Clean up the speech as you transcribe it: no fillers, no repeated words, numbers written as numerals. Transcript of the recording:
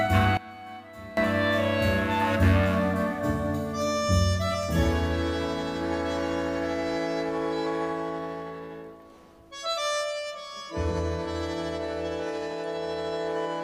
(no speech)